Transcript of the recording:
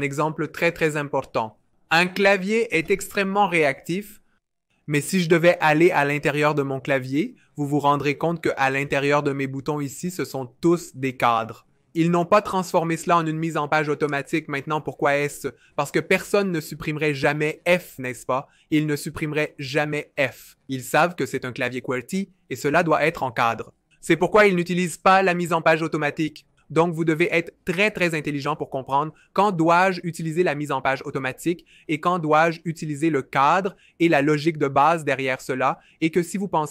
Un exemple très important. Un clavier est extrêmement réactif, mais si je devais aller à l'intérieur de mon clavier, vous vous rendrez compte qu'à l'intérieur de mes boutons ici, ce sont tous des cadres. Ils n'ont pas transformé cela en une mise en page automatique. Maintenant, pourquoi est-ce? Parce que personne ne supprimerait jamais F, n'est-ce pas? Ils ne supprimeraient jamais F. Ils savent que c'est un clavier QWERTY et cela doit être en cadre. C'est pourquoi ils n'utilisent pas la mise en page automatique. Donc, vous devez être très intelligent pour comprendre quand dois-je utiliser la mise en page automatique et quand dois-je utiliser le cadre et la logique de base derrière cela et que si vous pensez